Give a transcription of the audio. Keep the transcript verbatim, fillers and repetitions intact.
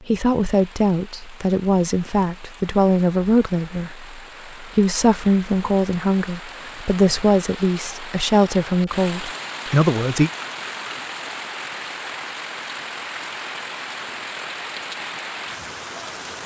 He thought without doubt that it was, in fact, the dwelling of a road laborer. He was suffering from cold and hunger, but this was, at least, a shelter from the cold. In other words, he...